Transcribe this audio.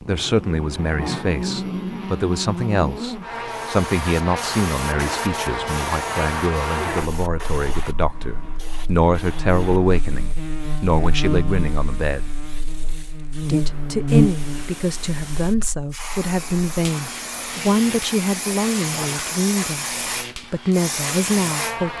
There certainly was Mary's face, but there was something else. Something he had not seen on Mary's features when the white-clad girl entered the laboratory with the doctor, nor at her terrible awakening, nor when she lay grinning on the bed. Did to any, because to have done so would have been vain, one that she had longingly dreamed of, but never, as now, hoped